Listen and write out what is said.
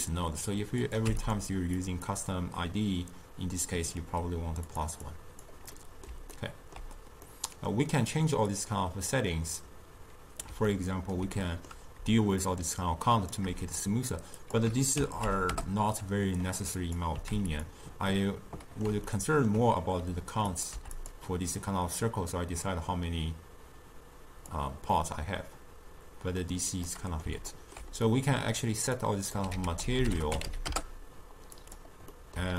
node. So if you every time you're using custom ID, in this case you probably want a +1. Okay. We can change all these kind of settings. For example, we can deal with all this kind of count to make it smoother, but these are not very necessary in my opinion. I would concern more about the counts for this kind of circle, so I decide how many parts I have, but this is kind of it. So we can actually set all this kind of material, and